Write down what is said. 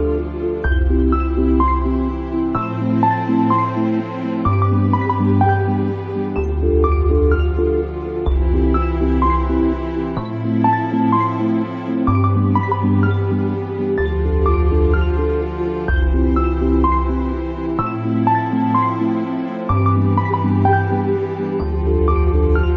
(no speech)